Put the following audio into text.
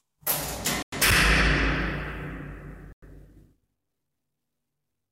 (no speech)